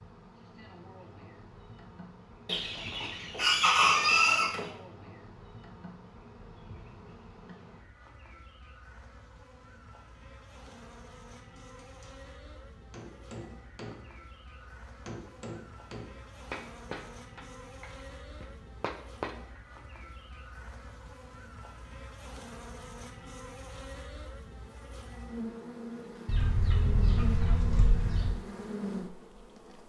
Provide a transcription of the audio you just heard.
(no speech)